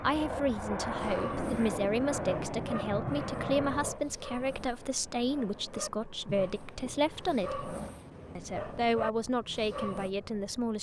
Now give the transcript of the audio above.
I have reason to hope that Miserrimus Dexter can help me to clear my husband's character of the stain which the Scotch verdict has left on it. Though I was not shaken by it in the smallest